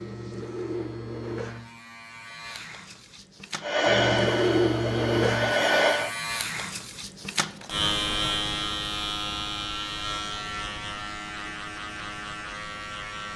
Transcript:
(no speech)